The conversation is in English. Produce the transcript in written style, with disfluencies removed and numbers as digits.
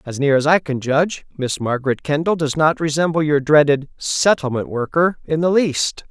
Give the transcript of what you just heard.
As near as I can judge, Miss Margaret Kendall does not resemble your dreaded settlement worker in the least.